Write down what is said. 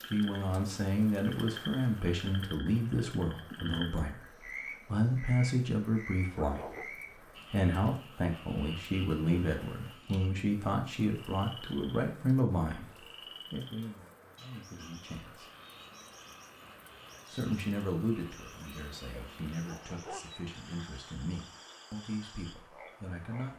He went on saying that it was for ambition to leave this world a little brighter by the passage of her brief life, and how thankfully she would leave Edward, whom she thought she had brought to a right frame of mind, if we had a chance. Certain she never alluded to it, I dare say she never took sufficient interest in me, all these people, that I could not